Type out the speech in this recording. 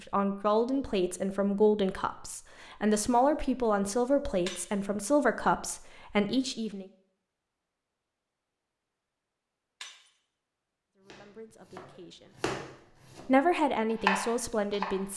on golden plates and from golden cups, and the smaller people on silver plates and from silver cups, and each evening the remembrance of the occasion. Never had anything so splendid been